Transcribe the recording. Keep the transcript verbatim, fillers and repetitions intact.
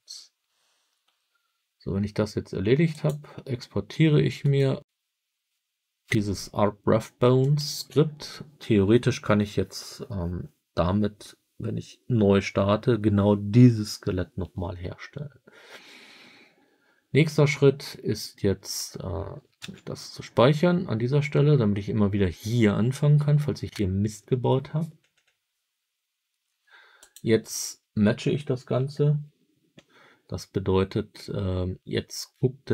So, wenn ich das jetzt erledigt habe, exportiere ich mir dieses RPREFBones-Skript. Theoretisch kann ich jetzt ähm, damit, wenn ich neu starte, genau dieses Skelett nochmal herstellen. Nächster Schritt ist jetzt äh, das zu speichern an dieser Stelle, damit ich immer wieder hier anfangen kann, falls ich hier Mist gebaut habe. Jetzt matche ich das Ganze. Das bedeutet, äh, jetzt guckt